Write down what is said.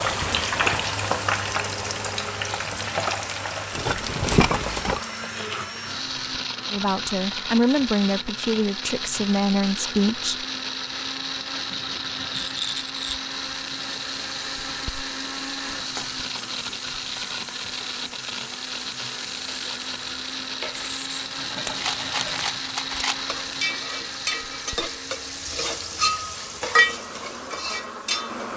About her, I'm remembering their peculiar tricks of manner and speech.